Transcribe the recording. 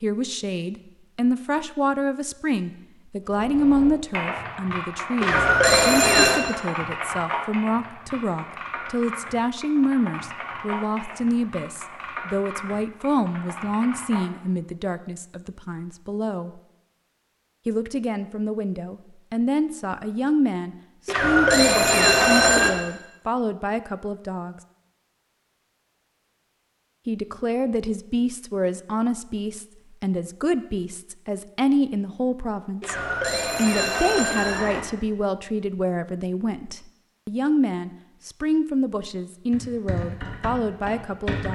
Here was shade, and the fresh water of a spring that, gliding among the turf under the trees, then precipitated itself from rock till its dashing murmurs were lost in the abyss, though its white foam was long seen amid the darkness of the pines below. He looked again from the window, and then saw a young man spring from the bushes into the road, followed by a couple of dogs. He declared that his beasts were as honest beasts and as good beasts as any in the whole province, and that they had a right to be well treated wherever they went. The young man sprang from the bushes into the road, followed by a couple of dogs.